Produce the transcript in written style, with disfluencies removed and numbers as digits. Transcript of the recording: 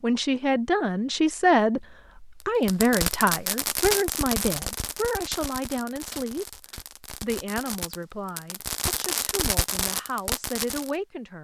When she had done, she said, "I am very tired. Where is my bed, where I shall lie down and sleep?" The animals replied, "Such a tumult in the house that it awakened her.